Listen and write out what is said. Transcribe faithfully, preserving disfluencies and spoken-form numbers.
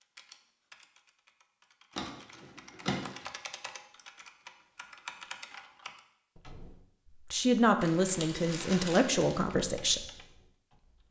She had not been listening to his intellectual conversation.